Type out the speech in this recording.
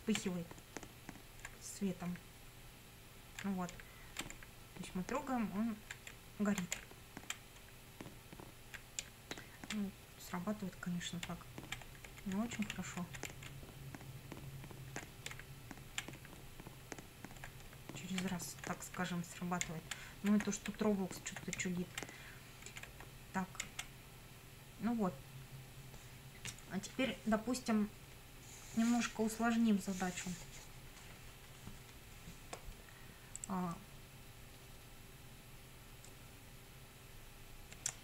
вспыхивает светом. Вот. То есть мы трогаем, он горит. Ну, срабатывает, конечно, так. Но очень хорошо. Через раз, так скажем, срабатывает. Ну и то, что Roblox что-то чудит. Так. Ну вот. А теперь, допустим, немножко усложним задачу.